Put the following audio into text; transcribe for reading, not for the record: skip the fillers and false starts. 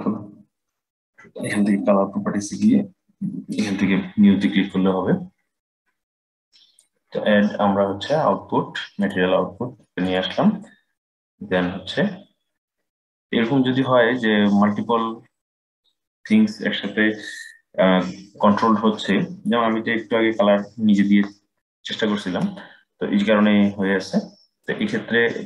এখান থেকে কালার প্রপার্টিসে গিয়ে এখান থেকে নিউতে ক্লিক করলে হবে। তো এড আমরা হচ্ছে আউটপুট ম্যাটেরিয়াল আউটপুট নিয়ে আসলাম। দেন হচ্ছে এরকম যদি হয় যে মাল্টিপল থিংস একসাথে কন্ট্রোল হচ্ছে, যেমন আমি যে একটু আগে কালার নিজে দিয়ে চেষ্টা করছিলাম, তো এই কারণে হয়ে আছে। তো এই ক্ষেত্রে